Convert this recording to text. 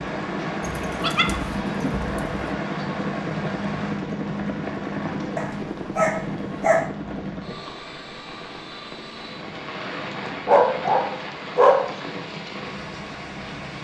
(no speech)